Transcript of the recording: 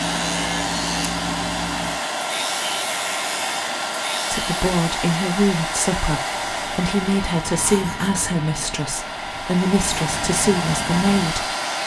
Set the board in her room at supper, and he made her to seem as her mistress, and the mistress to seem as the maid.